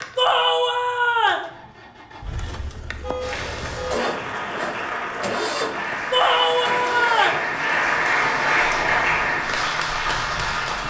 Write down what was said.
Boa! Boa!